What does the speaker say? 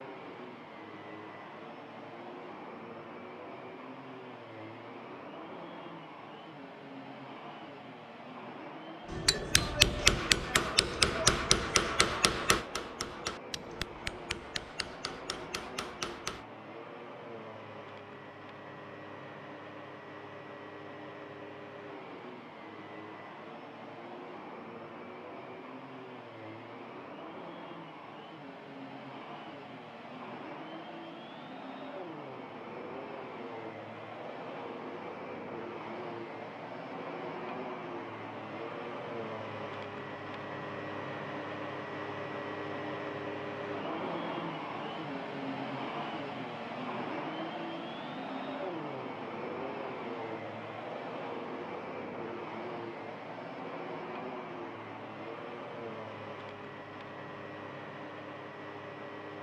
(no speech)